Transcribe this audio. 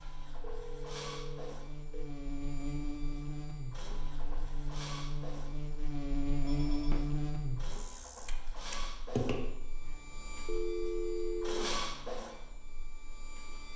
(no speech)